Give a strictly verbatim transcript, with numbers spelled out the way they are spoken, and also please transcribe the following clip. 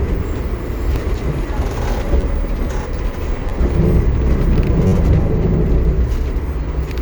(no speech)